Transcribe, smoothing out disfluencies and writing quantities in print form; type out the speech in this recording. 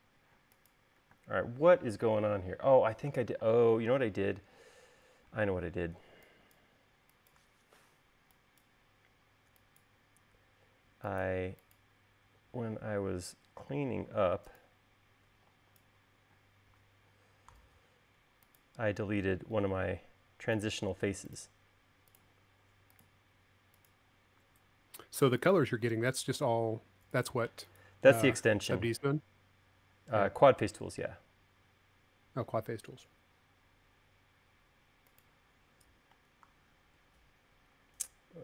All right, what is going on here? Oh, I think I did. Oh, you know what I did? I know what I did. When I was cleaning up, I deleted one of my transitional faces. So the colors you're getting, that's just all, that's what? That's the extension. WD's done? Quad Face Tools, yeah. Oh, Quad Face Tools.